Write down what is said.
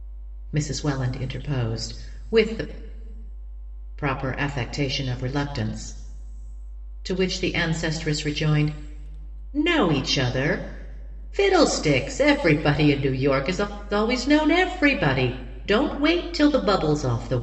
Mrs. Welland interposed, with the proper affectation of reluctance. To which the ancestress rejoined, "Know each other? Fiddlesticks! Everybody in New York has always known everybody. Don't wait till the bubble's off the